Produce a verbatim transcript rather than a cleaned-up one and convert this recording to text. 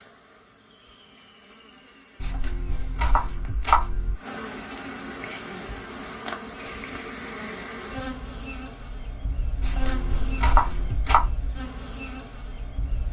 (no speech)